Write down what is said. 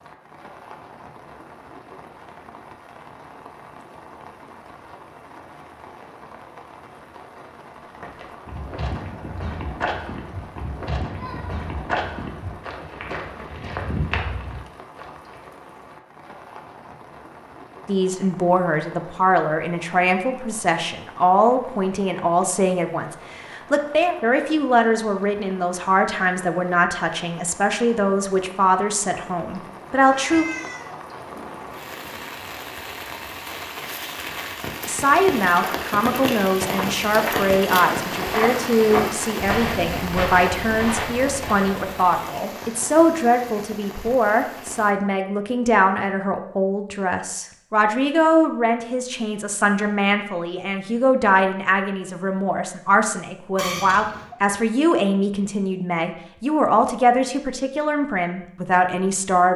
These and bore her to the parlor in a triumphal procession, all pointing and all saying at once, "Look there, very few letters were written in those hard times that were not touching, especially those which fathers sent home. But I'll Side mouth, comical nose, and sharp gray eyes, which appeared to see everything and were by turns fierce, funny, or thoughtful. It's so dreadful to be poor," sighed Meg, looking down at her old dress. Rodrigo rent his chains asunder manfully, and Hugo died in agonies of remorse and arsenic with a wild... "As for you, Amy," continued Meg, "you were altogether too particular and prim, without any star